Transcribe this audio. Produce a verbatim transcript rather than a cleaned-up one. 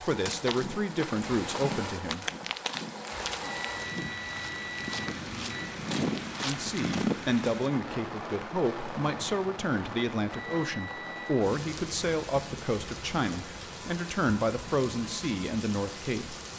For this, there were three different routes open to him. And C, and doubling the Cape of Good Hope, might so return to the Atlantic Ocean, or he could sail up the coast of China, and return by the frozen sea and the North Cape.